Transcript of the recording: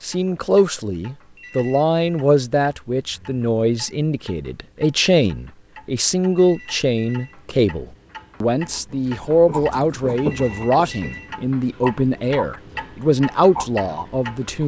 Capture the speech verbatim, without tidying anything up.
Seen closely, the line was that which the noise indicated, a chain, a single chain cable. Whence the horrible outrage of rotting in the open air. It was an outlaw of the tomb.